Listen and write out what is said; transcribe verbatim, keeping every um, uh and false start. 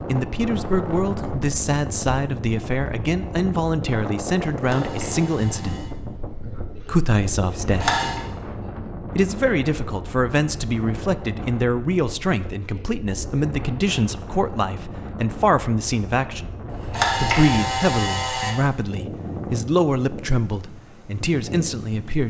In the Petersburg world, this sad side of the affair again involuntarily centered round a single incident: Kutaisov's death. It is very difficult for events to be reflected in their real strength and completeness amid the conditions of court life and far from the scene of action. To breathe heavily and rapidly, his lower lip trembled, and tears instantly appeared